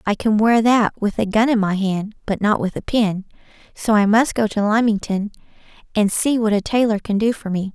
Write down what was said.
I can wear that with a gun in my hand, but not with a pen, so I must go to Lymington and see what a tailor can do for me.